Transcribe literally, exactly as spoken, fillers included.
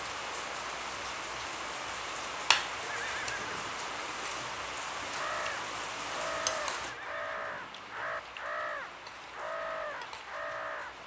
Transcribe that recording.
(no speech)